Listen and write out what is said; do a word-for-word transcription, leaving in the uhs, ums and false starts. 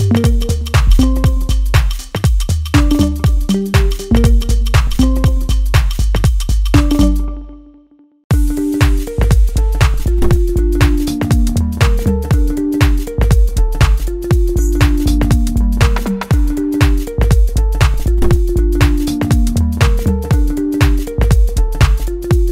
(no speech)